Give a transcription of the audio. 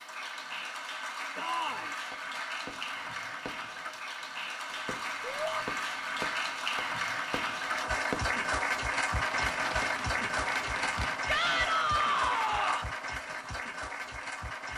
(no speech)